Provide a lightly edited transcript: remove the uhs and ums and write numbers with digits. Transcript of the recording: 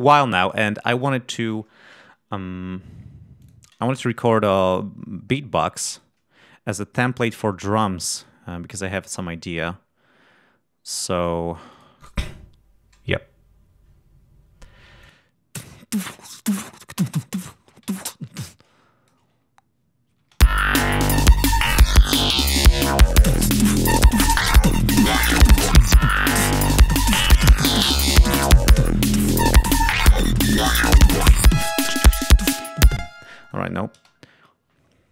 while now, and I wanted to record a beatbox as a template for drums because I have some idea. So, yep. All right, no.